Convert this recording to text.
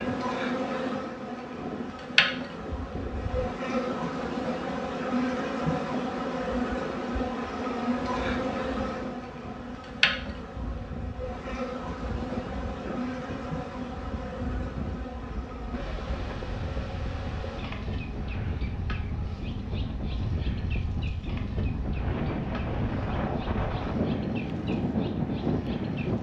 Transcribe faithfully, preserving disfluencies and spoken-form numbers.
(no speech)